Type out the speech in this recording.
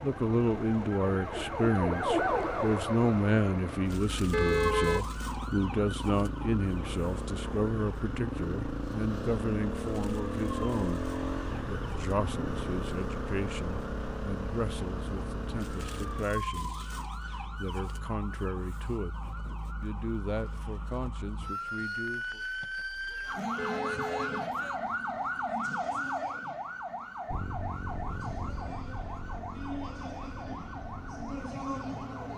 Look, a little into our experience. There's no man, if he listened to himself, who does not in himself discover a particular and governing form of his own that jostles his education and wrestles with the tempest of passions that are contrary to it. You do that for conscience, which we do for...